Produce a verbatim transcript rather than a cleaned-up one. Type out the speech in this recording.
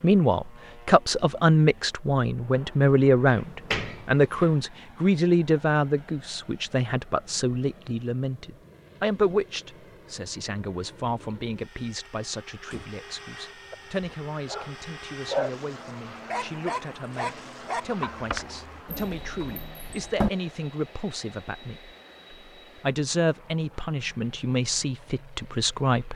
Meanwhile, cups of unmixed wine went merrily around, and the crones greedily devoured the goose which they had but so lately lamented. "I am bewitched." Circe's anger was far from being appeased by such a trivial excuse. Turning her eyes contemptuously away from me, she looked at her maid. "Tell me, Chrysis, and tell me truly, is there anything repulsive about me? I deserve any punishment you may see fit to prescribe."